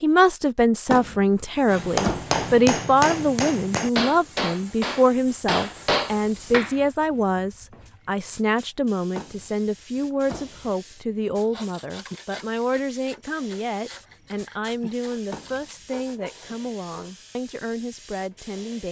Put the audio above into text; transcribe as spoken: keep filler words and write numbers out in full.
He must have been suffering terribly, but he thought of the women who loved him before himself, and busy as I was, I snatched a moment to send a few words of hope to the old mother. But my orders ain't come yet, and I'm doing the fust thing that come along, trying to earn his bread tending